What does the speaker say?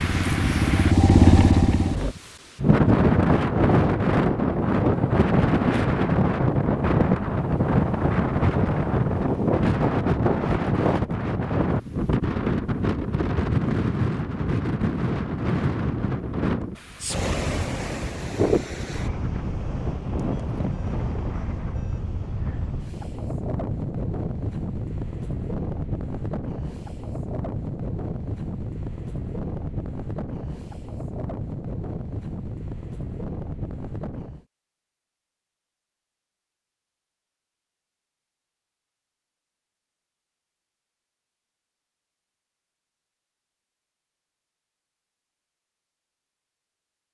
(no speech)